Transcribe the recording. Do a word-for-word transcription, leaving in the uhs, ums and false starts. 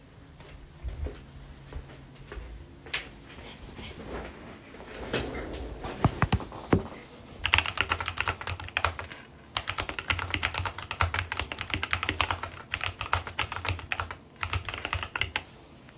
(no speech)